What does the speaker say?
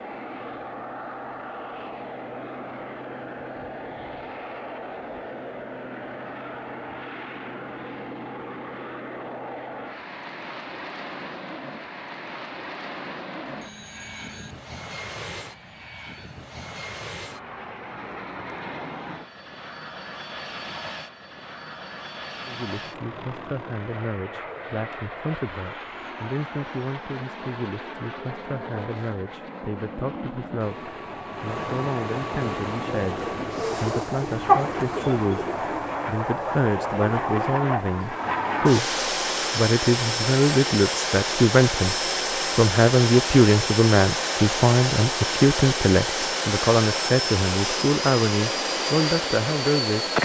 Lift cast her hand on marriage, Black confronted her, and instantly went to his lift cast her hand on marriage. David talked of his love, and so long and tenderly shared. Santa Blanca shrugged his shoulders, being urged by that was all in vain. True, but it is his very lips that prevent him from having the appearance of a man, refined and acute intellect. The colonist said to him with cool irony, "Old Doctor, how goes it?"